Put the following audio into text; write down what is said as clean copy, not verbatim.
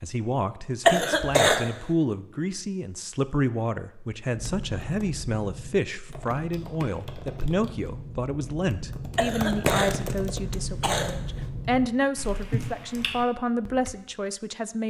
As he walked, his feet splashed in a pool of greasy and slippery water, which had such a heavy smell of fish fried in oil that Pinocchio thought it was Lent. Even in the eyes of those you disobeyed. And no sort of reflection fall upon the blessed choice which has made